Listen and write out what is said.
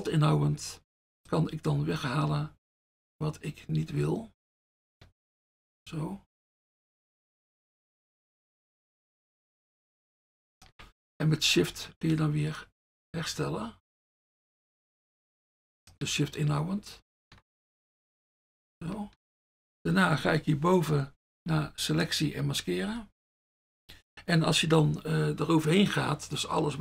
inhoudend kan ik dan weghalen wat ik niet wil. Zo. En met shift kun je dan weer herstellen. Dus shift inhoudend. Zo. Daarna ga ik hierboven naar selectie en maskeren. En als je dan eroverheen gaat, dus alles